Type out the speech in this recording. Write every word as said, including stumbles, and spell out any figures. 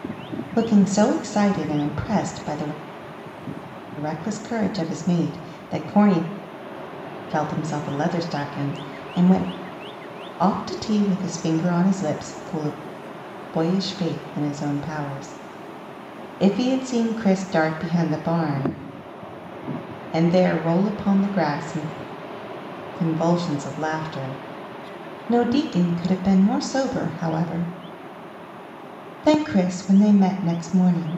Looking so excited and impressed by the reckless courage of his mate that Corny felt himself a leather-stocking and went off to tea with his finger on his lips, full of boyish faith in his own powers. If he had seen Chris dart behind the barn and there roll upon the grass in convulsions of laughter, no deacon could have been more sober, however, than Chris when they met next morning.